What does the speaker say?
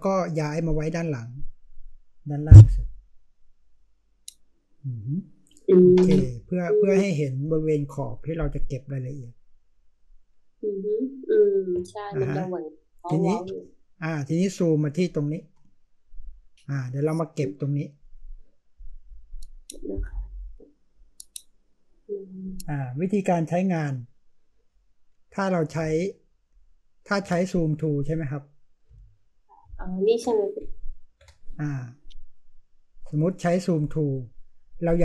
ก็ย้ายมาไว้ด้านหลังด้านล่างสุดโอเคเพื่อให้เห็นบริเวณขอบที่เราจะเก็บรายละเอียดใช่มันจะเหมือนทีนี้ซูมมาที่ตรงนี้เดี๋ยวเรามาเก็บตรงนี้วิธีการใช้งานถ้าใช้ซูมทูใช่ไหมครับนี่ใช่สมมติใช้ซูมทูเรา